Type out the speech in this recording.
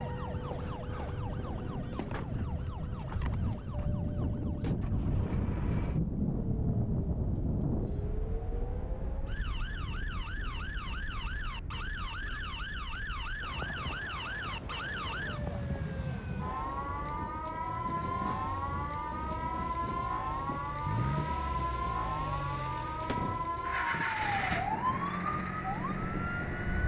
(no speech)